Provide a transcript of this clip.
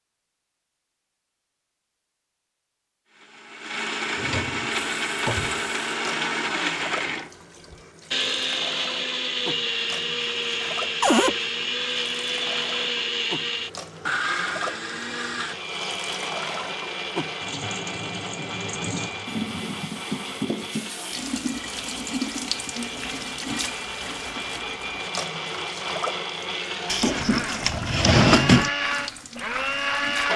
(no speech)